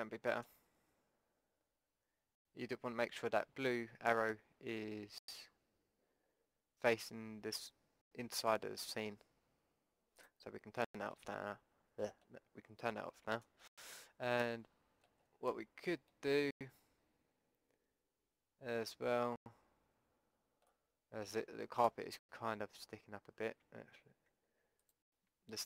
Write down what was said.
can be better. You do want to make sure that blue arrow is facing this inside of the scene. So we can turn that off now. Yeah, we can turn that off now. And what we could do as well, as the carpet is kind of sticking up a bit, actually. Let's